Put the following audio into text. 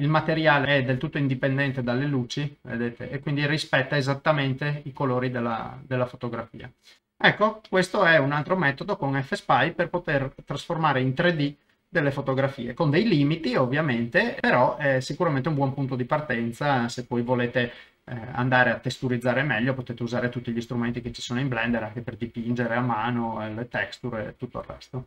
il materiale è del tutto indipendente dalle luci, vedete, e quindi rispetta esattamente i colori della fotografia. Ecco, questo è un altro metodo con FSPY per poter trasformare in 3D delle fotografie, con dei limiti ovviamente, però è sicuramente un buon punto di partenza. Se poi volete andare a texturizzare meglio, potete usare tutti gli strumenti che ci sono in Blender anche per dipingere a mano, le texture e tutto il resto.